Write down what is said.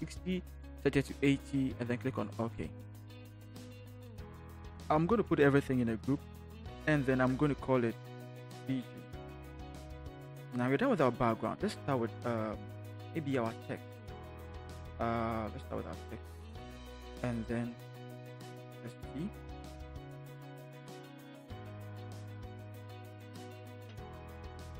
60, set it to 80, and then click on OK. I'm going to put everything in a group, and then I'm going to call it video. Now we're done with our background. Let's start with maybe our text. Let's start with our text, and then let's see.